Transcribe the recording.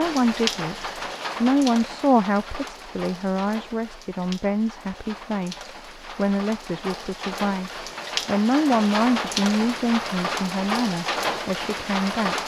No one didn't. No one saw how pitifully her eyes rested on Ben's happy face when the letters were put away, and no one minded the new gentleness in her manner as she came back